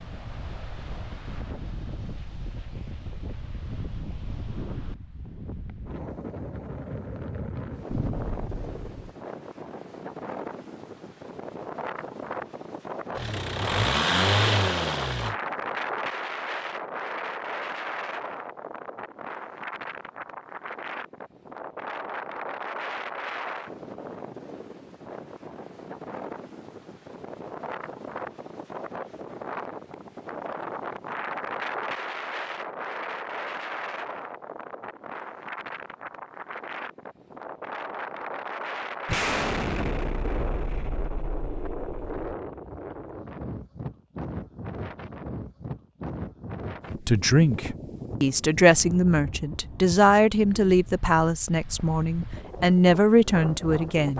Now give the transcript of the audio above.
To drink. The priest, addressing the merchant, desired him to leave the palace next morning and never return to it again.